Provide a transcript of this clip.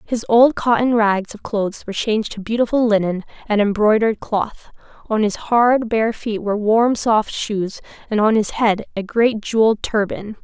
His old cotton rags of clothes were changed to beautiful linen and embroidered cloth. On his hard, bare feet were warm, soft shoes, and on his head a great jeweled turban.